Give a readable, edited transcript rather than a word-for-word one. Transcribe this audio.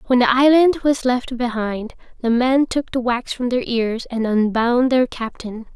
When the island was left behind, the men took the wax from their ears and unbound their captain.